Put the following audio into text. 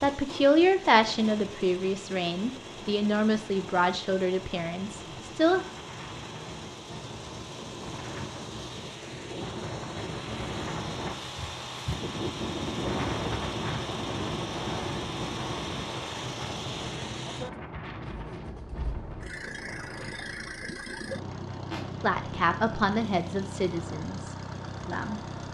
That peculiar fashion of the previous reign, the enormously broad-shouldered appearance, still flat cap upon the heads of citizens.